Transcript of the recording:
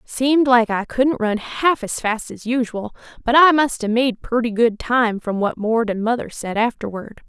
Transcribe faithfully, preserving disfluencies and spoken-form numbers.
Seemed like I couldn't run half as fast as usual, but I must have made pretty good time from what Mord and Mother said afterward.